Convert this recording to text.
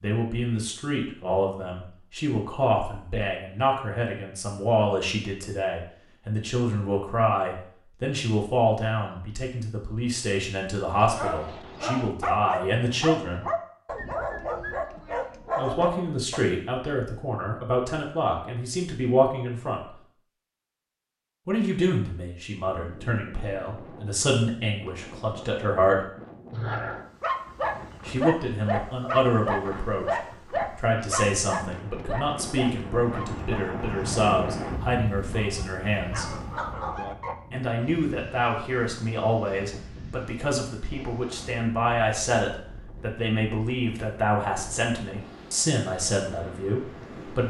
They will be in the street, all of them. She will cough and bang and knock her head against some wall as she did today, and the children will cry. Then she will fall down, be taken to the police station and to the hospital. She will die, and the children... I was walking in the street, out there at the corner, about 10 o'clock, and he seemed to be walking in front. "What are you doing to me?" she muttered, turning pale, and a sudden anguish clutched at her heart. She looked at him with unutterable reproach, tried to say something, but could not speak and broke into bitter, bitter sobs, hiding her face in her hands. "And I knew that thou hearest me always, but because of the people which stand by I said it, that they may believe that thou hast sent me. Sin, I said that of you, but